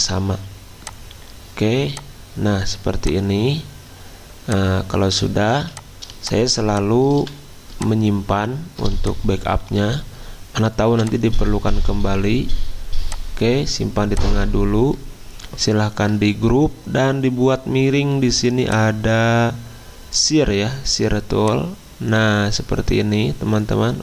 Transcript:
sama. Oke, nah seperti ini. Nah, kalau sudah, saya selalu menyimpan untuk backupnya, mana tahu nanti diperlukan kembali. Oke, simpan di tengah dulu. Silahkan di grup dan dibuat miring. Di sini ada share ya, share tool. Nah seperti ini teman-teman.